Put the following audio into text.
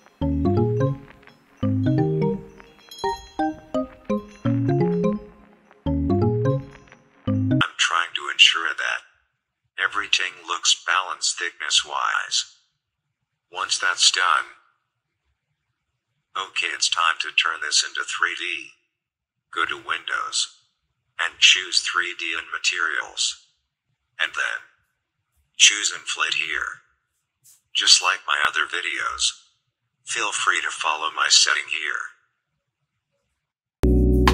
I'm trying to ensure that everything looks balanced thickness-wise. Once that's done, okay, it's time to turn this into 3D. Go to Windows and choose 3D and Materials, and then choose Inflate here. Just like my other videos, feel free to follow my setting here.